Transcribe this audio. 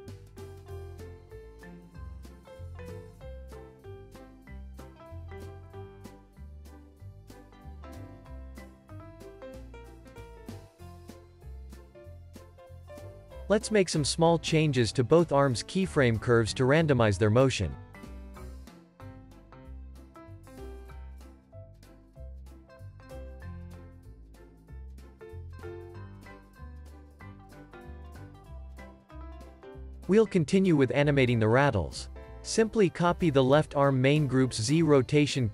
Let's make some small changes to both arms' keyframe curves to randomize their motion. We'll continue with animating the rattles. Simply copy the left arm main group's Z rotation